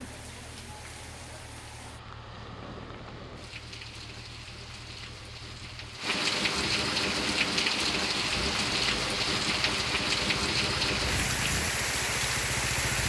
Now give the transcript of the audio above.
(no speech)